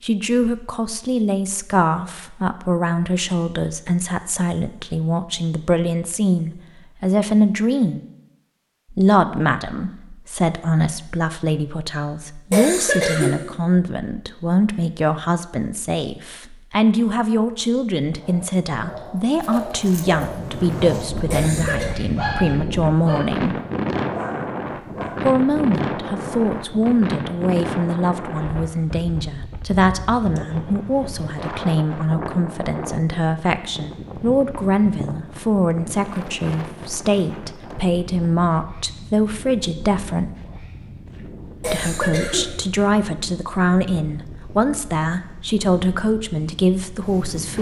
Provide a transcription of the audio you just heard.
She drew her costly lace scarf up around her shoulders and sat silently watching the brilliant scene, as if in a dream. "Lord, madam," said honest, bluff Lady Portarles, "your sitting in a convent won't make your husband safe. And you have your children to consider. They are too young to be dosed with anxiety and premature mourning." For a moment, her thoughts wandered away from the loved one who was in danger, to that other man who also had a claim on her confidence and her affection. Lord Grenville, Foreign Secretary of State, paid him marked, though frigid, deference. Her coach to drive her to the Crown Inn. Once there, she told her coachman to give the horses food